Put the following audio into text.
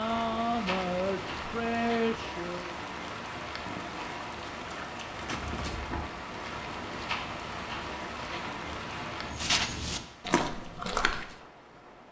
How much pressure.